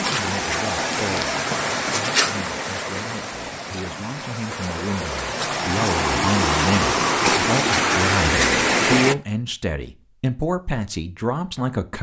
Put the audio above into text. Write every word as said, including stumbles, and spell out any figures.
Next up, Paul. As well. He was watching him from a window, low on the limb, but right, cool and steady. And poor Patsy drops like a